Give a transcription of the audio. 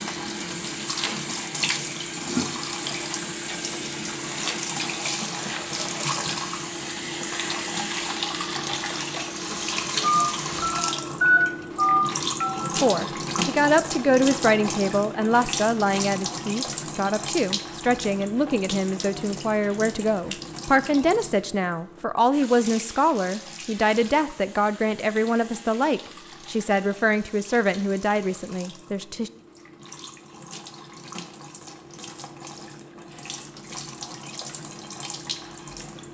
4. He got up to go to his writing table, and Laska, lying at his feet, got up too, stretching and looking at him as though to inquire where to go. Parfen Denisovich now, for all he was no scholar, he died a death that God grant every one of us the like, she said, referring to a servant who had died recently.